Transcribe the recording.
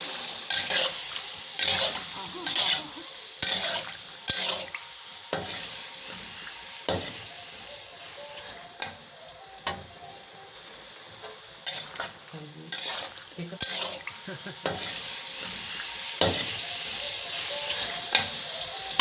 (no speech)